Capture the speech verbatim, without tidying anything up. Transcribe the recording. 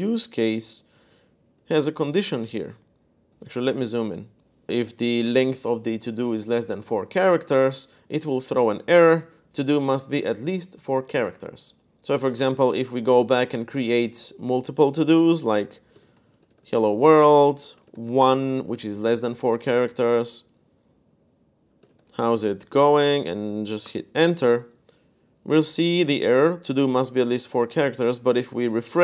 use case has a condition here. Actually, let me zoom in. If the length of the to-do is less than four characters, it will throw an error. To-do must be at least four characters. So for example, if we go back and create multiple to-dos like hello world, one, which is less than four characters, how's it going, and just hit enter, we'll see the error, to-do must be at least four characters, but if we refresh